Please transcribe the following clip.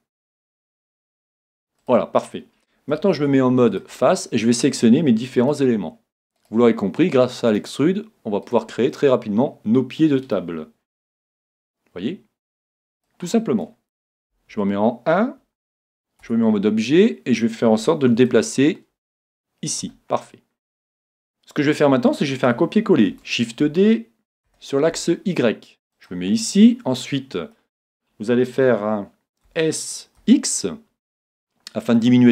Voilà, parfait. Maintenant, je me mets en mode face et je vais sélectionner mes différents éléments. Vous l'aurez compris, grâce à l'extrude, on va pouvoir créer très rapidement nos pieds de table. Vous voyez? Tout simplement. Je me mets en 1, je me mets en mode objet et je vais faire en sorte de le déplacer ici. Parfait. Ce que je vais faire maintenant, c'est que je vais faire un copier-coller. Shift D sur l'axe Y. Je me mets ici. Ensuite, vous allez faire un SX afin de diminuer